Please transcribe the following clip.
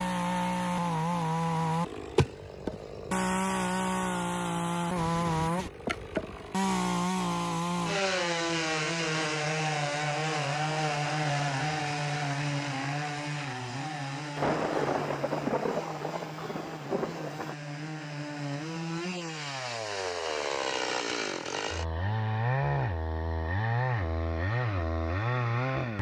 (no speech)